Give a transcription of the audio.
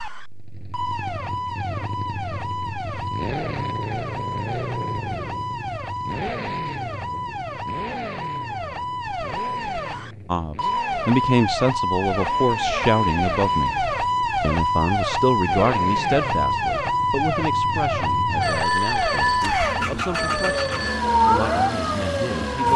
And became sensible of a horse shouting above me. Xenophon was still regarding me steadfastly, but with an expression, as I had now seen, of some perplexity. My eyes met his.